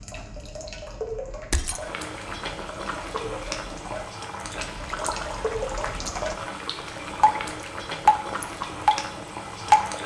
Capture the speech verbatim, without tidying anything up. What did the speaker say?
(no speech)